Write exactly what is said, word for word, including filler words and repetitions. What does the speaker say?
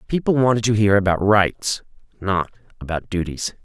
People wanted to hear about rights, not about duties.